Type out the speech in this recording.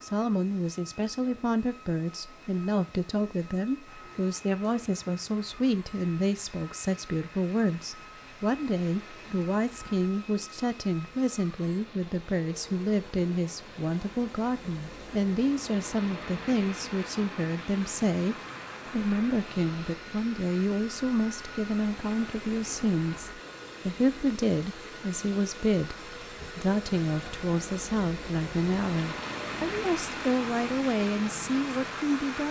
Solomon was especially fond of birds and loved to talk with them, because their voices were so sweet and they spoke such beautiful words. One day the wise king was chatting pleasantly with the birds who lived in his wonderful garden, and these are some of the things which he heard them say: "Remember, king, that one day you also must give an account of your sins." The Hoopoe did as he was bid, darting off towards the south like an arrow. "I must go right away and see what can be done."